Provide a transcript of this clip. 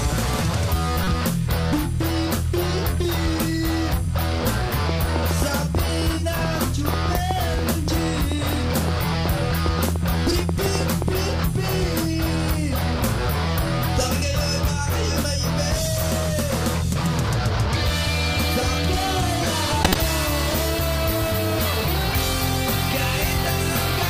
(no speech)